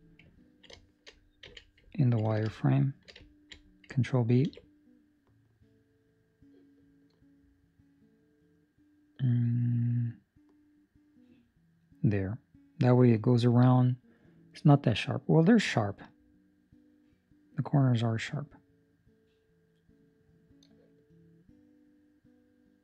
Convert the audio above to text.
in the wireframe. Control B. There. That way it goes around. It's not that sharp. Well, they're sharp. The corners are sharp.